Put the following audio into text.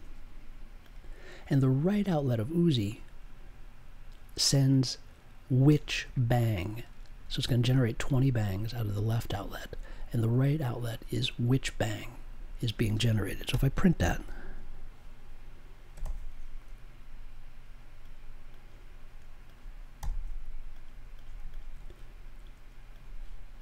And the right outlet of Uzi sends which bang. So it's going to generate 20 bangs out of the left outlet. And the right outlet is which bang is being generated. So if I print that,